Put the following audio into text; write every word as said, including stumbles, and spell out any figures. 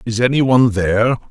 Is anyone there?